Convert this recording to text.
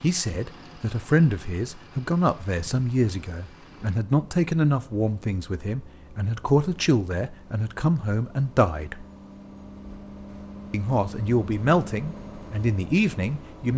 He said that a friend of his had gone up there some years ago, and had not taken enough warm things with him, and had caught a chill there, and had come home and died. Hot, and you will be melting, and in the evening you